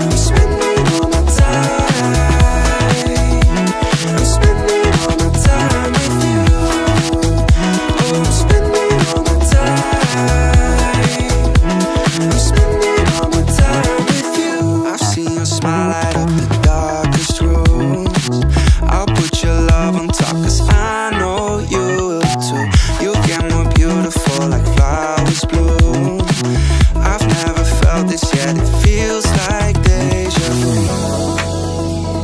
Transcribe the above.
(no speech)